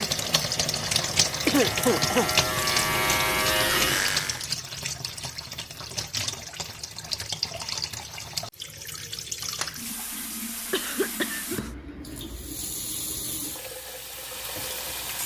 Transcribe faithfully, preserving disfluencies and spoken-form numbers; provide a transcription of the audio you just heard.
(no speech)